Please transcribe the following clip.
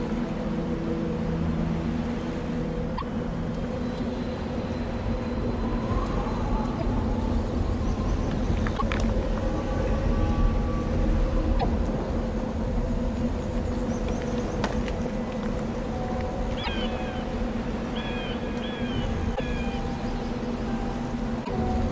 (no speech)